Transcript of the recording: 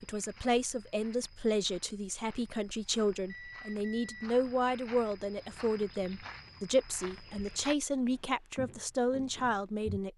It was a place of endless pleasure to these happy country children, and they needed no wider world than it afforded them. The gypsy and the chase and recapture of the stolen child made an